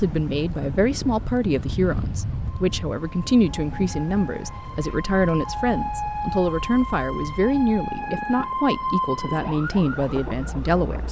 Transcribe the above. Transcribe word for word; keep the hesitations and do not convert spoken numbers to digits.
had been made by a very small party of the Hurons, which however continued to increase in numbers as it retired on its friends, until the return fire was very nearly, if not quite, equal to that maintained by the advancing Delawares.